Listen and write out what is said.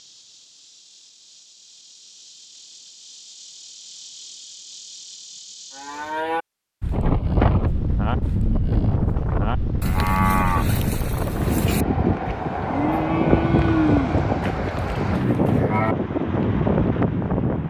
(no speech)